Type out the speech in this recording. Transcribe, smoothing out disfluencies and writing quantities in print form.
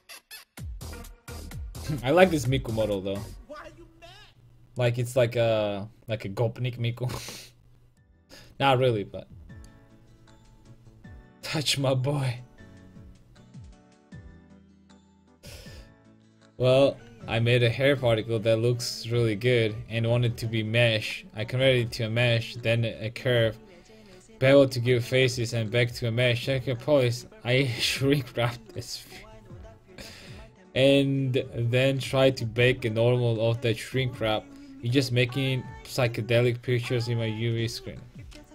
I like this Miku model though. Why are you mad? Like it's like a Gopnik Miku. Not really, but touch my boy. Well, I made a hair particle that looks really good and wanted to be mesh. I converted it to a mesh, then a curve, bevel to give faces, and back to a mesh. Check your polish. I shrink wrapped this and then tried to bake a normal of that shrink wrap. You're just making psychedelic pictures in my UV screen.